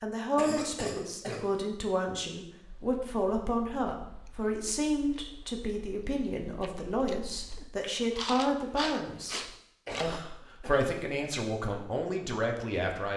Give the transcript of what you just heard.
and the whole expense, according to Anjou, would fall upon her, for it seemed to be the opinion of the lawyers that she had hired the Barons. For I think an answer will come only directly after I